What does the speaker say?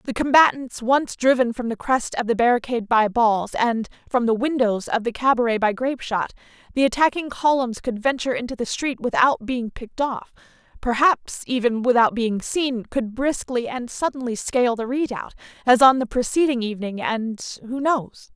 The combatants, once driven from the crest of the barricade by balls and from the windows of the cabaret by grapeshot, the attacking columns could venture into the street without being picked off. Perhaps, even without being seen, could briskly and suddenly scale the redoubt, as on the preceding evening, and who knows?